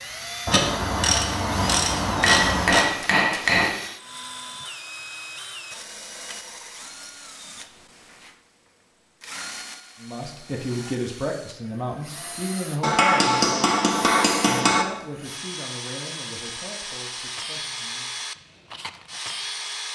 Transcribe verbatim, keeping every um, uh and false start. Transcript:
Must, if you get his breakfast in the mountains, even in the hotel. With his feet on the railing of the hotel porch,